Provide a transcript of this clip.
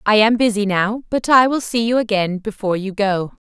I am busy now, but I will see you again before you go.